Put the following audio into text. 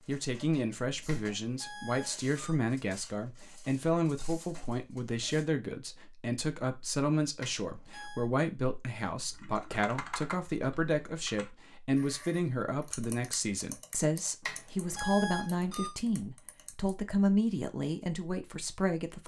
You're taking in fresh provisions, White steered for Madagascar, and fell in with Hopeful Point where they shared their goods, and took up settlements ashore, where White built a house, bought cattle, took off the upper deck of ship, and was fitting her up for the next season. Says he was called about 9:15, told to come immediately and to wait for Sprague at the